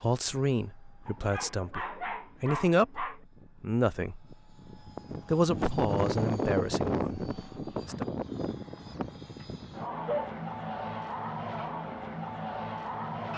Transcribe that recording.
"All serene," replied Stumpy. "Anything up?" "Nothing." There was a pause, an embarrassing one.